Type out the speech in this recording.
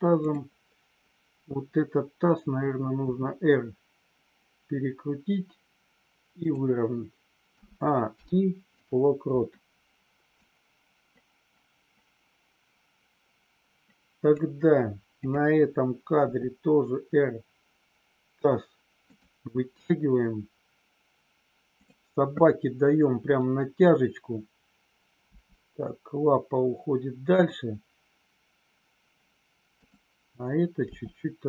тазом. Вот этот таз, наверное, нужно R перекрутить и выровнять. И локрот. Тогда на этом кадре тоже R таз вытягиваем. Собаке даем прям натяжечку. Так, лапа уходит дальше. А это чуть-чуть